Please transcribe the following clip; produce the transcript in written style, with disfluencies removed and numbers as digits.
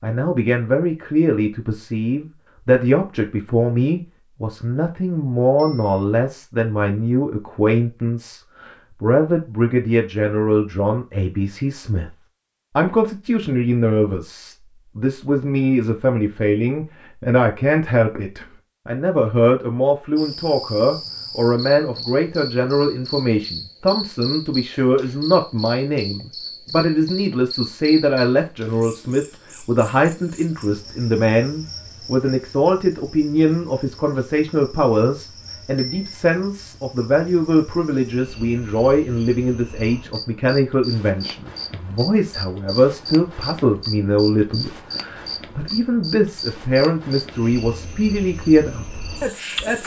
I now began very clearly to perceive that the object before me was nothing more nor less than my new acquaintance, Brevet Brigadier General John A.B.C. Smith. I'm constitutionally nervous. This with me is a family failing, and I can't help it. I never heard a more fluent talker or a man of greater general information. Thompson, to be sure, is not my name, but it is needless to say that I left General Smith with a heightened interest in the man, with an exalted opinion of his conversational powers, and a deep sense of the valuable privileges we enjoy in living in this age of mechanical invention. The voice, however, still puzzled me no little. But even this apparent mystery was speedily cleared up. At